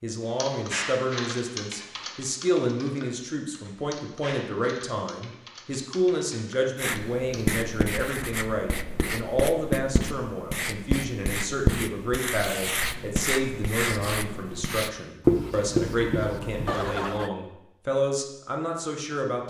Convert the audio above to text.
His long and stubborn resistance, his skill in moving his troops from point to point at the right time, his coolness and judgment in weighing and measuring everything right, in all the vast turmoil, confusion, and uncertainty of a great battle had saved the Northern Army from destruction. For us, in a great battle can't be delayed long. Fellows, I'm not so sure about